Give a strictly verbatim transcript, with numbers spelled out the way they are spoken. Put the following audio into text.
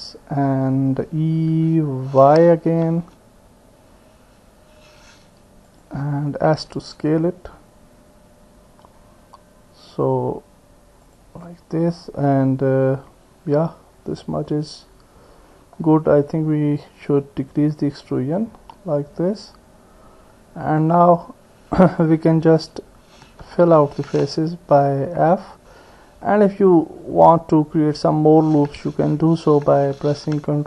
and E Y again, and S to scale it, so like this, and uh, yeah, this much is good. I think we should decrease the extrusion like this, and now we can just fill out the faces by F, and if you want to create some more loops you can do so by pressing Ctrl